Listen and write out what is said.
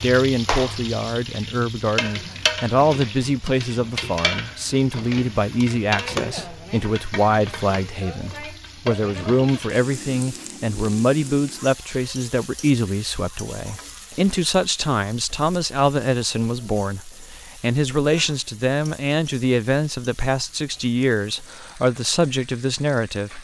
dairy and poultry yard and herb garden, and all the busy places of the farm seemed to lead by easy access into its wide-flagged haven, where there was room for everything and where muddy boots left traces that were easily swept away. Into such times Thomas Alva Edison was born, and his relations to them and to the events of the past 60 years are the subject of this narrative.